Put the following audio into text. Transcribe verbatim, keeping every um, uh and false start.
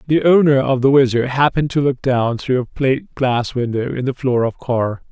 The owner of the Whizzer happened to look down through a plate glass window in the floor of car.